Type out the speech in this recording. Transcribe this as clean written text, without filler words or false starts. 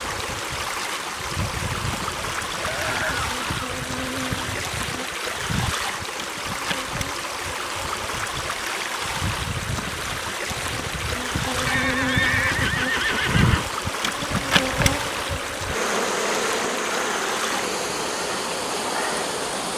(no speech)